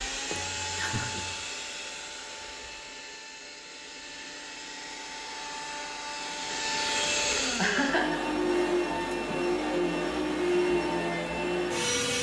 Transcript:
(no speech)